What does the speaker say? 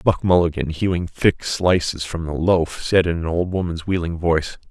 Buck Mulligan, hewing thick slices from the loaf, said in an old woman's wheeling voice,